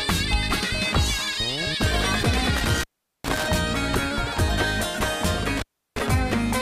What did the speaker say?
(no speech)